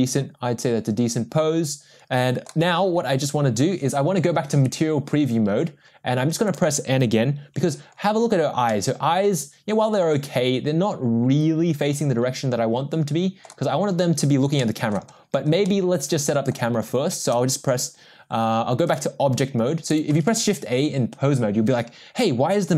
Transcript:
decent. I'd say that's a decent pose. And now what I just want to do is I want to go back to material preview mode, and I'm just going to press N again, because have a look at her eyes. Her eyes, yeah, while they're okay, they're not really facing the direction that I want them to be, because I wanted them to be looking at the camera. But maybe let's just set up the camera first. So I'll just press, I'll go back to object mode. So if you press Shift A in pose mode, you'll be like, hey, why is the